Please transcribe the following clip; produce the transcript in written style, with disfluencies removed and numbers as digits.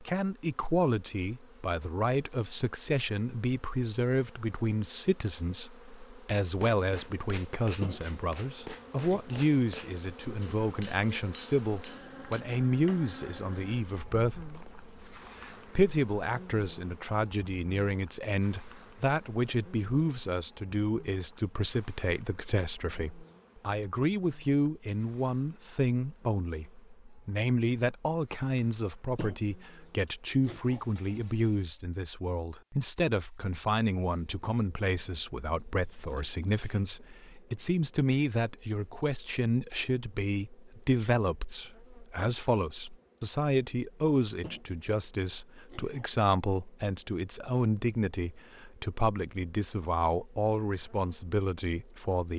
Can equality by the right of succession be preserved between citizens as well as between cousins and brothers? Of what use is it to invoke an ancient sibyl when a muse is on the eve of birth? Pitiable actors in a tragedy nearing its end, that which it behooves us to do is to precipitate the catastrophe. I agree with you in one thing only, namely that all kinds of property get too frequently abused in this world. Instead of confining one to commonplaces without breadth or significance, it seems to me that your question should be developed as follows. Society owes it to justice, to example, and to its own dignity to publicly disavow all responsibility for the